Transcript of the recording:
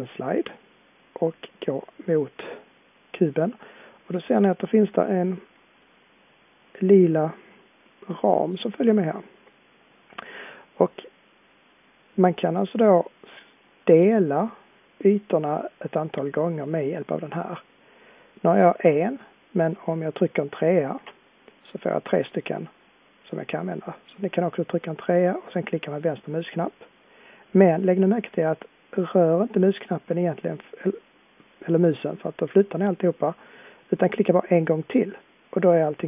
slide och gå mot kuben. Och då ser ni att det finns där en lila ram som följer med här. Och man kan alltså då dela ytorna ett antal gånger med hjälp av den här. Nu har jag en, men om jag trycker en 3 så får jag 3 stycken som jag kan använda. Så ni kan också trycka en 3 och sen klicka med vänster musknapp. Men lägg nu märke till att rör inte musknappen egentligen, eller musen, för att då flyttar ni alltihopa, utan klicka bara en gång till och då är allting